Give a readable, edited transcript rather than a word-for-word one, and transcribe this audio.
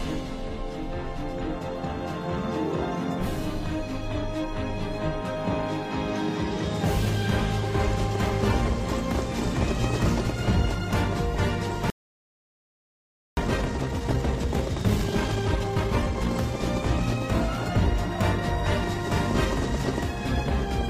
(no speech)